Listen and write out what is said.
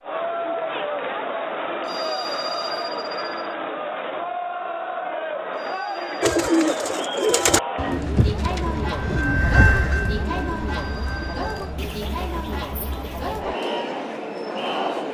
(no speech)